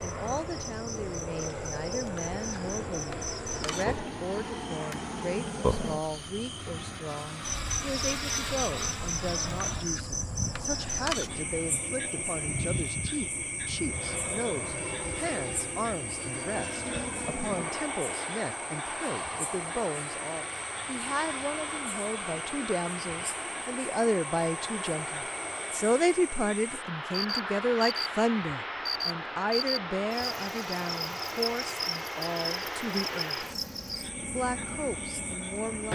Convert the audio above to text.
In all the town there remained neither man nor woman, erect or deformed, great or small, weak or strong, who is able to go and does not do so. Such havoc did they inflict upon each other's teeth, cheeks, nose, hands, arms, and the rest, upon temples, neck, and throat, with their bones all. He had one of them held by 2 damsels, and the other by 2 gentlemen. So they departed, and came together like thunder, and either bare other down, horse and all, to the earth. Black copes and warm